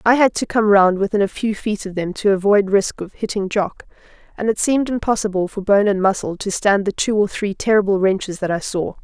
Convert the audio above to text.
I had to come round within a few feet of them to avoid risk of hitting Jock, and it seemed impossible for bone and muscle to stand the 2 or 3 terrible wrenches that I saw.